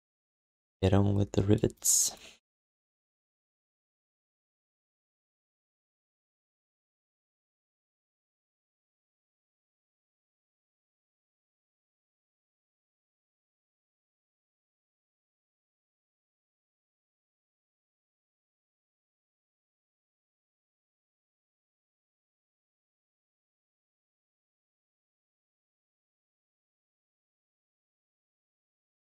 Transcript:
Get on with the rivets.